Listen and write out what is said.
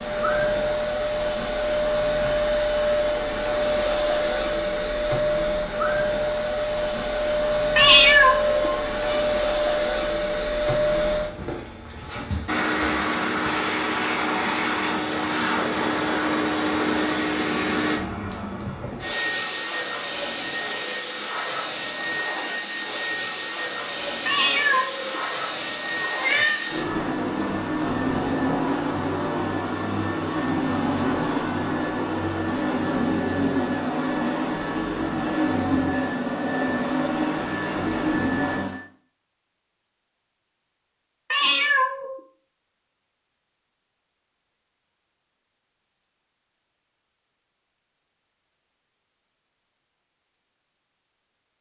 (no speech)